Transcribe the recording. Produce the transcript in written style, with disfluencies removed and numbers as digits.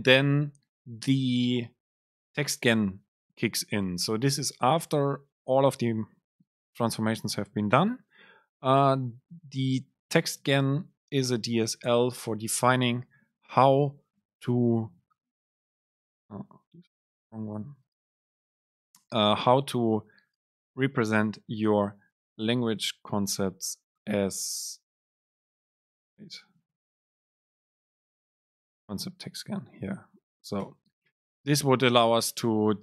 then the TextGen kicks in. So this is after all of the transformations have been done. The TextGen is a DSL for defining how to how to represent your language concepts as concept TextGen here. So this would allow us to